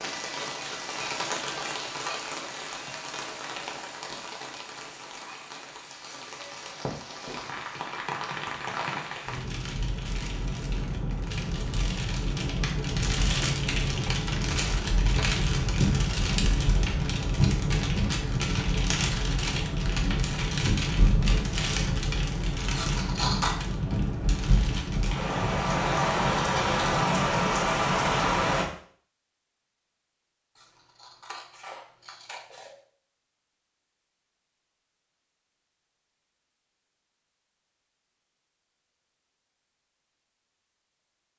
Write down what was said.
(no speech)